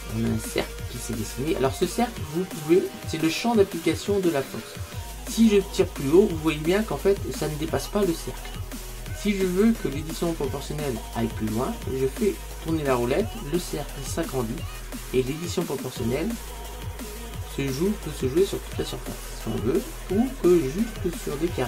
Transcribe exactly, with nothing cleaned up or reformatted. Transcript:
On a un cercle qui s'est dessiné. Alors ce cercle, vous pouvez, c'est le champ d'application de la force. Si je tire plus haut, vous voyez bien qu'en fait, ça ne dépasse pas le cercle. Si je veux que l'édition proportionnelle aille plus loin, je fais tourner la roulette, le cercle s'agrandit et l'édition proportionnelle se joue, peut se jouer sur toute la surface si on veut, ou que juste sur des carrés.